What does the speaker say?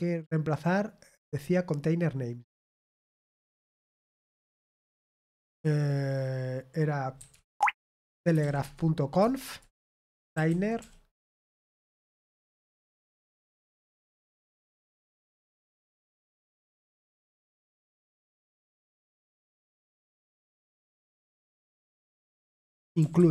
que reemplazar, decía container name. Era telegraph.conf container include